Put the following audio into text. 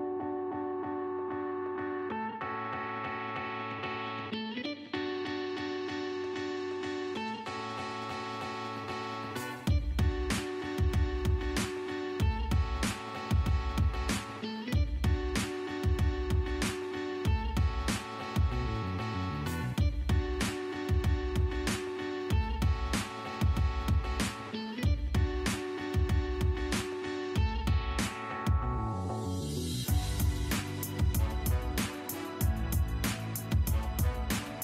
(no speech)